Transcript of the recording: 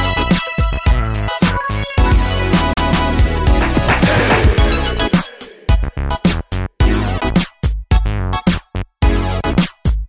(no speech)